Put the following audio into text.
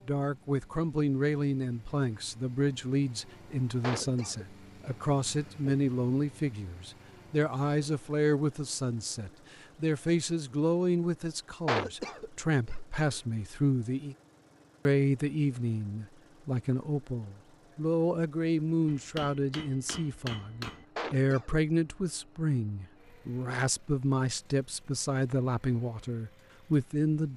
Dark with crumbling railing and planks, the bridge leads into the sunset. Across it, many lonely figures, their eyes aflare with the sunset, their faces glowing with its colors, tramp past me through the gray the evening like an opal. Lo, a gray moon shrouded in sea fog, air pregnant with spring, rasp of my steps beside the lapping water, within the